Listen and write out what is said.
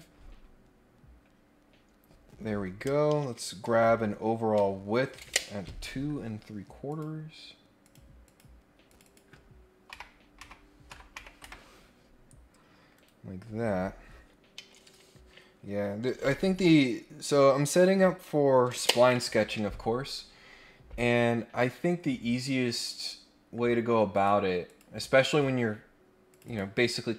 There we go. Let's grab an overall width at 2 3/4. Like that. Yeah, I think so I'm setting up for spline sketching, of course. And I think the easiest way to go about it, especially when you're, basically